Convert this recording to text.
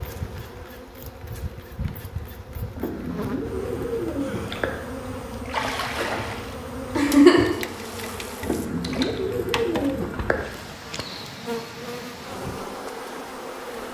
(no speech)